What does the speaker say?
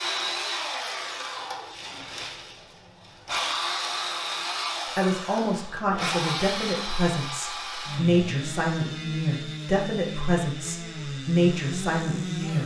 I was almost conscious of a definite presence, nature silently near. Definite presence, nature silently near.